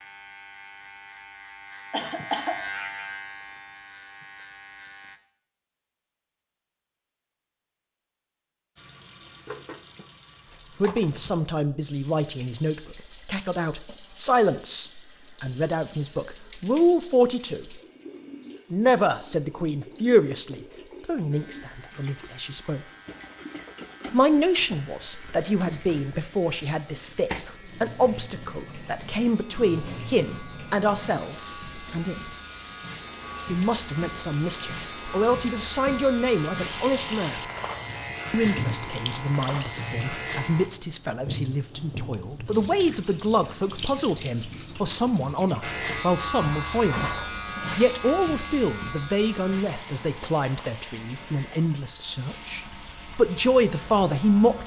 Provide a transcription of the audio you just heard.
who had been for some time busily writing in his notebook, cackled out, "Silence!" and read out from his book, "Rule 42. "Never," said the Queen furiously, throwing an inkstand at Elizabeth as she spoke. "My notion was that you had been, before she had this fit, an obstacle that came between him and ourselves and it. You must have meant some mischief, or else you'd have signed your name like an honest man." New interest came to the mind of Sim, as midst his fellows he lived and toiled, but the ways of the Glug folk puzzled him, for some won honour, while some were foiled. Yet all were filled with a vague unrest as they climbed their trees in an endless search. But Joy the father he mocked